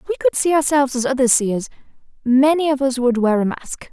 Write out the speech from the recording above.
we could see ourselves as others see us, many of us would wear a mask.